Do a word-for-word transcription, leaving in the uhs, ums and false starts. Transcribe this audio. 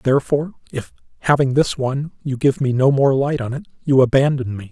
Therefore, if, having this one, you give me no more light on it, you abandon me.